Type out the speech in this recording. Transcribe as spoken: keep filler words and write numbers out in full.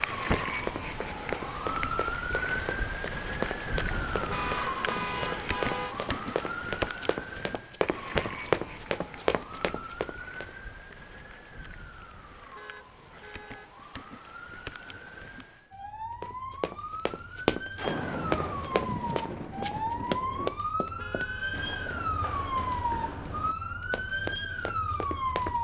(no speech)